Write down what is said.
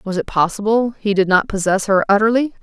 Was it possible he did not possess her utterly?